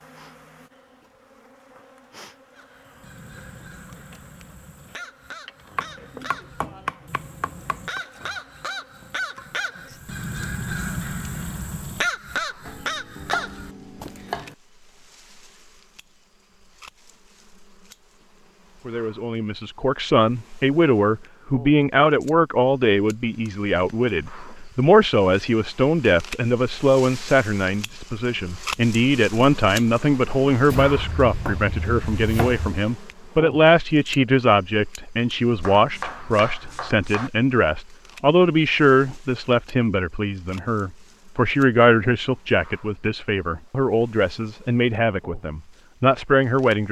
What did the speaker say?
Where there was only Mrs. Cork's son, a widower, who being out at work all day would be easily outwitted, the more so as he was stone-deaf and of a slow and saturnine disposition. Indeed, at one time nothing but holding her by the scruff prevented her from getting away from him, but at last he achieved his object, and she was washed, brushed, scented, and dressed, although to be sure this left him better pleased than her, for she regarded her silk jacket with disfavour, her old dresses, and made havoc with them, not sparing her wedding